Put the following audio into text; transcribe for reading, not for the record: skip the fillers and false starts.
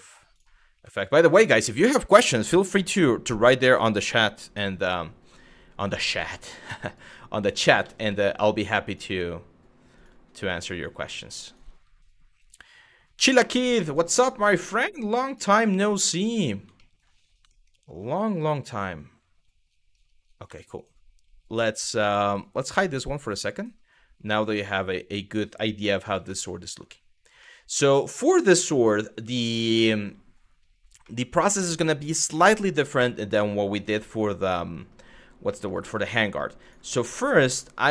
effect. By the way, guys, if you have questions, feel free to write there on the chat and on the chat, and I'll be happy to answer your questions. Chilla Kid, what's up, my friend? Long time no see. Long time. Okay, cool. Let's hide this one for a second. Now that you have a good idea of how this sword is looking. So for this sword, the process is gonna be slightly different than what we did for the for the handguard. So first,